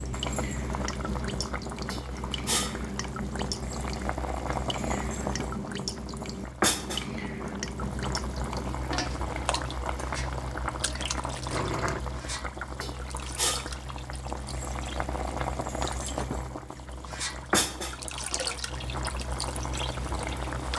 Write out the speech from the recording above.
(no speech)